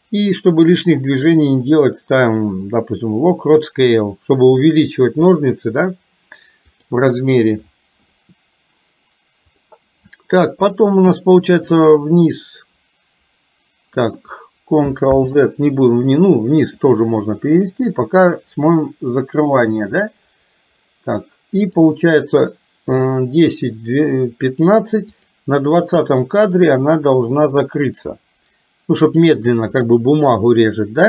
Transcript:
И чтобы лишних движений не делать, ставим, допустим, Lock Rod Scale, чтобы увеличивать ножницы, да, в размере. Так, потом у нас получается вниз. Так, Ctrl-Z, не будем, ну, вниз тоже можно перевести, пока смотрим закрывание, да. Так, и получается 10-15, на 20 кадре она должна закрыться. Ну, чтобы медленно как бы бумагу режет, да.